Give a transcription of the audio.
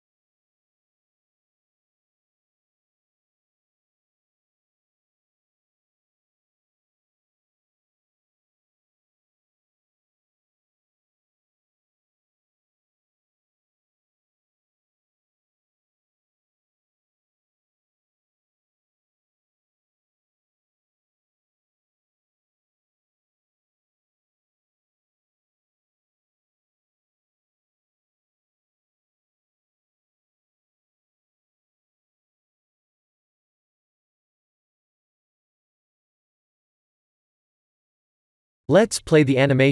Let's play the animation.